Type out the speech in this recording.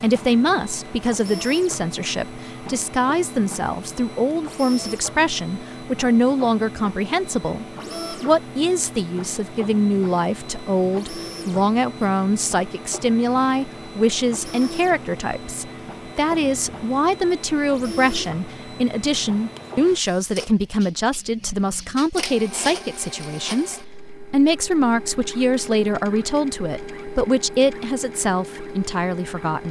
And if they must, because of the dream censorship, disguise themselves through old forms of expression which are no longer comprehensible, what is the use of giving new life to old, long outgrown psychic stimuli, wishes, and character types? That is, why the material regression? In addition, Jung shows that it can become adjusted to the most complicated psychic situations, and makes remarks which years later are retold to it, but which it has itself entirely forgotten.